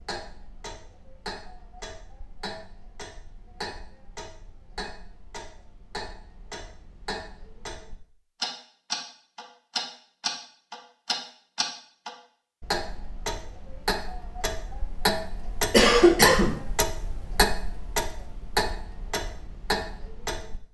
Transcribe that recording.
(no speech)